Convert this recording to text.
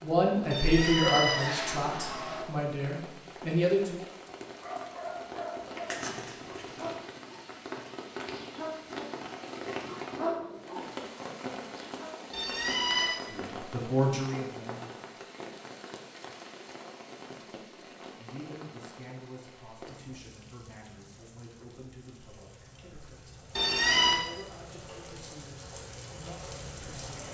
1, I paid for your articles, Trot, my dear. And the other 2... The forgery of men. And even the scandalous prostitution of her banners was laid open to the public. I never touched it.